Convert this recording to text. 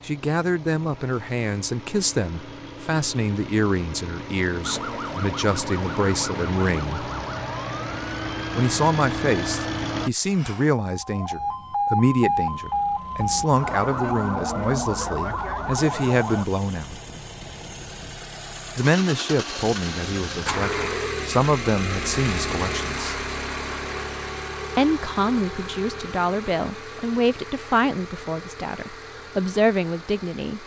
She gathered them up in her hands and kissed them, fastening the earrings in her ears and adjusting the bracelet and ring. When he saw my face, he seemed to realize danger, immediate danger, and slunk out of the room as noiselessly as if he had been blown out. The men in the ship told me that he was a collector. Some of them had seen his collections. N calmly produced a dollar bill and waved it defiantly before this doubter, observing with dignity,